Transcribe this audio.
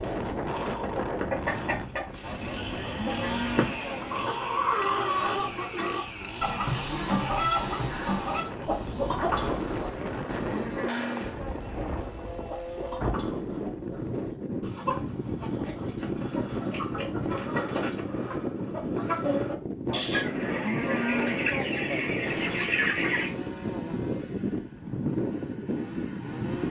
(no speech)